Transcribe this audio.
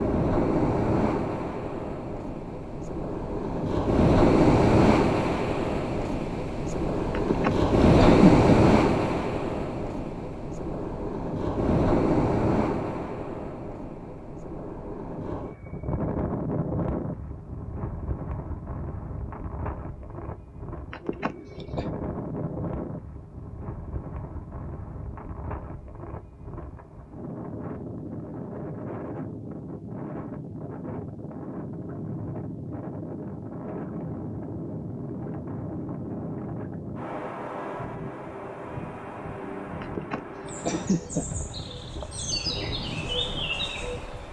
(no speech)